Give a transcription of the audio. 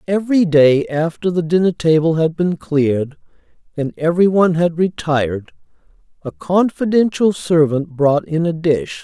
Every day after the dinner table had been cleared, and everyone had retired, a confidential servant brought in a dish